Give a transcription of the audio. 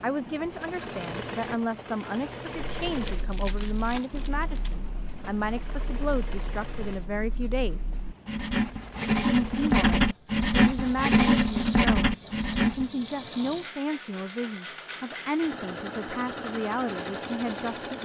I was given to understand that unless some unexpected change should come over the mind of His Majesty, I might expect the blow to be struck within a very few days. Meanwhile, let His imagination is shown, and can suggest no fancy or vision of anything to surpass the reality which He had just witnessed.